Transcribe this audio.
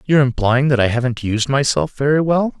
You're implying that I haven't used myself very well?